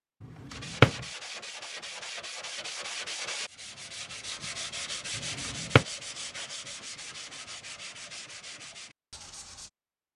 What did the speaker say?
(no speech)